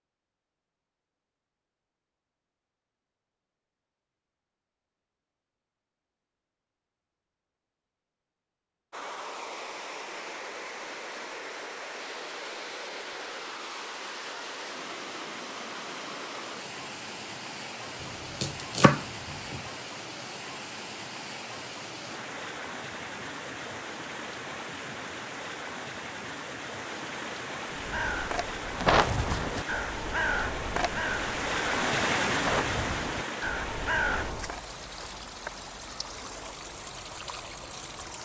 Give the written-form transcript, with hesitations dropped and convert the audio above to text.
(no speech)